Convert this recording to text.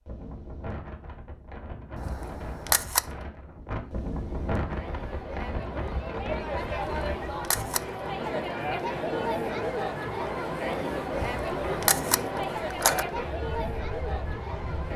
(no speech)